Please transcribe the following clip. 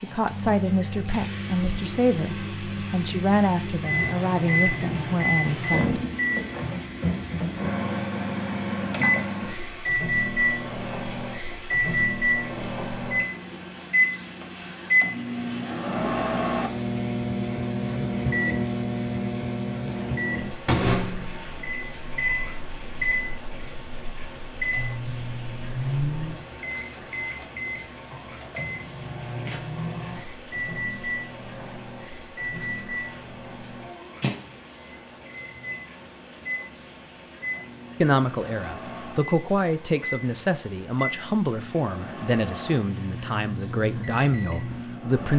He caught sight of Mr. Peck and Mr. Saver, and she ran after them, arriving with them where Annie sat. Economical era, the Kokwai takes of necessity a much humbler form than it assumed in the time of the great daimyo, the